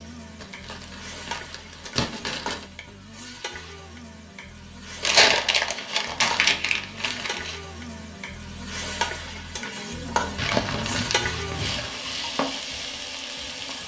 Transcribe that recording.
(no speech)